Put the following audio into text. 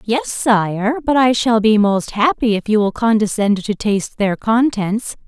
"Yes, sire, but I shall be most happy if you will condescend to taste their contents."